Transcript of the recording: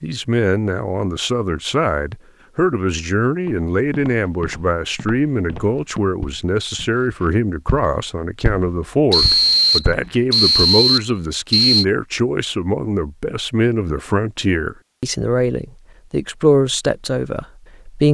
These men, now on the southern side, heard of his journey and laid in ambush by a stream in a gulch where it was necessary for him to cross on account of the ford. But that gave the promoters of the scheme their choice among the best men of the frontier. In the railing, the explorers stepped over.